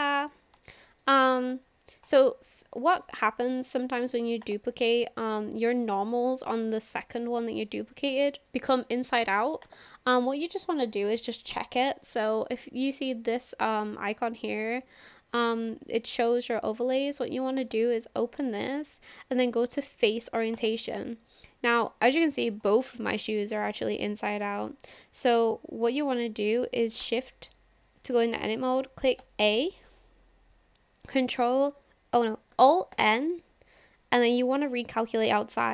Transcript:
So what happens sometimes when you duplicate, your normals on the second one that you duplicated become inside out. What you just want to do is just check it. So if you see this icon here, it shows your overlays. What you want to do is open this and then go to face orientation. Now, as you can see, both of my shoes are actually inside out. So what you want to do is shift to go into edit mode, click A, Alt N, and then you want to recalculate outside.